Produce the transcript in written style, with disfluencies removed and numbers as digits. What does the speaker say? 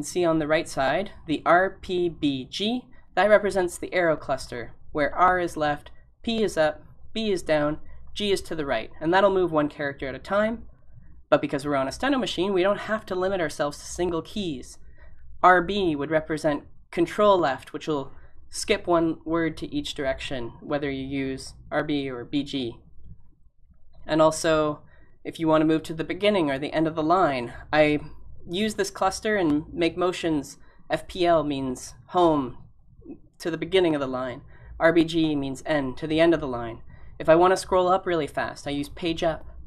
See on the right side, the RPBG, that represents the arrow cluster, where R is left, P is up, B is down, G is to the right, and that'll move one character at a time. But because we're on a steno machine, we don't have to limit ourselves to single keys. RB would represent control left, which will skip one word to each direction, whether you use RB or BG. And also, if you want to move to the beginning or the end of the line, I use this cluster and make motions. FPL means home, to the beginning of the line. RBG means end, to the end of the line. If I want to scroll up really fast, I use page up.